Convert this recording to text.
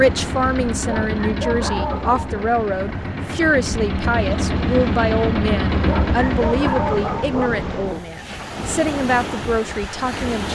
rich farming center in New Jersey, off the railroad, furiously pious, ruled by old man, unbelievably ignorant old man, sitting about the grocery talking of